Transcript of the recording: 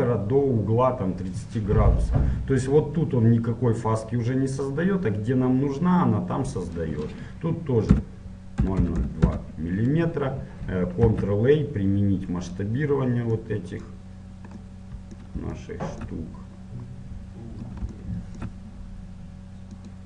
до угла там 30 градусов. То есть вот тут он никакой фаски уже не создает, а где нам нужна, она там создает. Тут тоже 0,02 миллиметра. Ctrl-A, применить масштабирование вот этих наших штук.